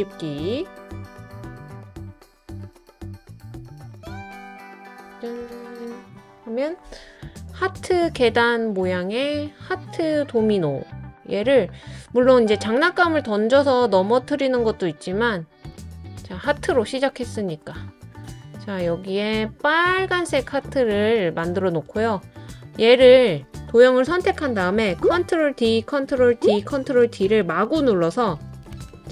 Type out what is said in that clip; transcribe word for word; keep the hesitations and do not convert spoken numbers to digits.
기 짠 하면 하트 계단 모양의 하트 도미노, 얘를 물론 이제 장난감을 던져서 넘어뜨리는 것도 있지만 자, 하트로 시작했으니까 자, 여기에 빨간색 하트를 만들어 놓고요. 얘를 도형을 선택한 다음에 컨트롤 디, 컨트롤 디, 컨트롤 디를 마구 눌러서